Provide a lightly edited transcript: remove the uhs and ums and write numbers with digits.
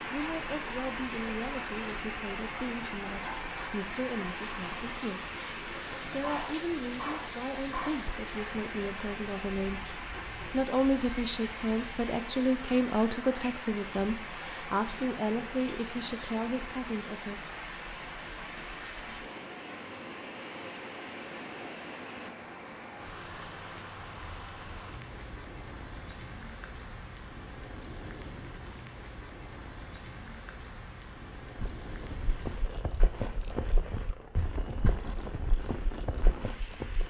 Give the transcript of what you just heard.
You might as well be in reality if you play that game too much, Mr. and Mrs. Nelson Smith. There are even reasons why I'm pleased that you've made me a present of a name." Not only did he shake hands, but actually came out to the taxi with them, asking earnestly if he should tell his cousins of it.